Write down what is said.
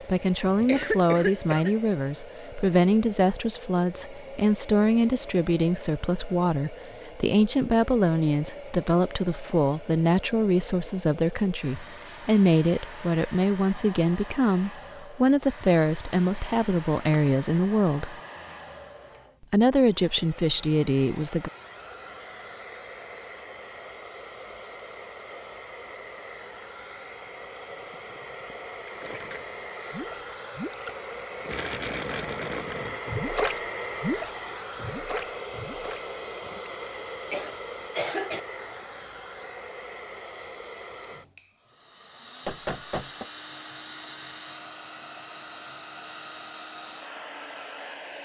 by controlling the flow of these mighty rivers, preventing disastrous floods, and storing and distributing surplus water, the ancient Babylonians developed to the full the natural resources of their country, and made it, what it may once again become, one of the fairest and most habitable areas in the world. Another Egyptian fish deity was the